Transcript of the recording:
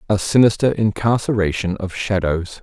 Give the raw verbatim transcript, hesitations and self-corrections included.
A sinister incarceration of shadows.